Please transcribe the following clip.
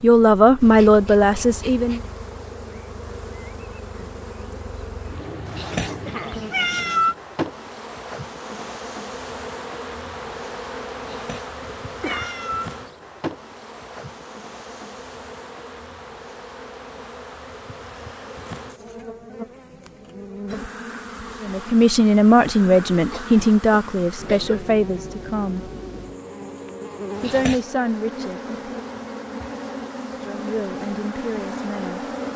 Your lover, my Lord Bellasis, even... and a commission in a marching regiment, hinting darkly of special favours to come. His only son, Richard, strong will and imperious manner,